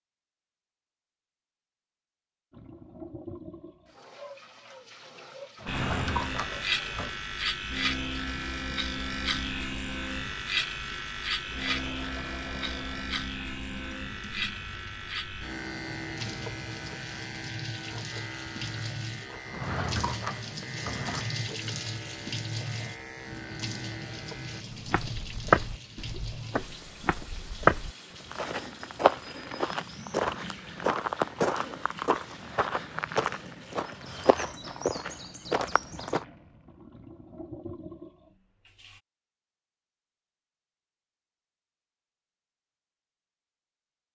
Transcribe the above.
(no speech)